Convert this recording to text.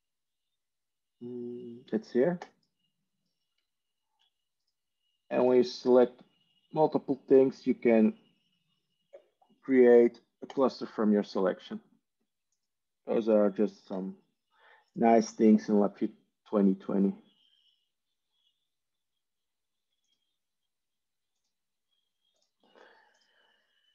It's here. And when you select multiple things, you can create a cluster from your selection. Those are just some nice things in LabVIEW 2020.